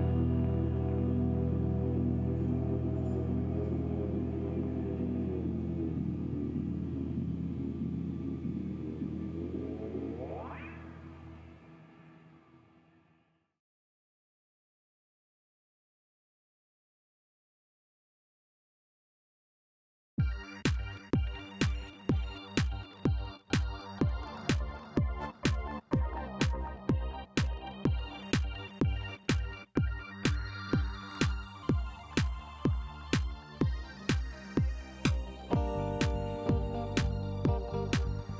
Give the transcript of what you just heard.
(no speech)